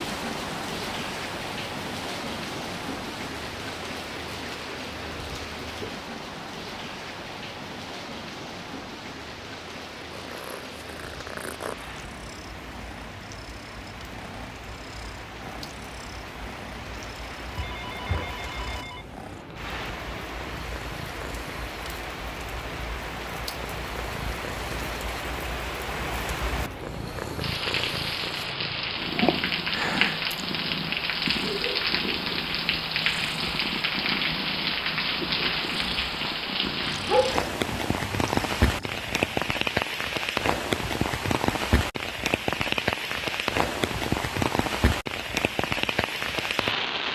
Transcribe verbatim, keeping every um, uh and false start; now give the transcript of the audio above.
(no speech)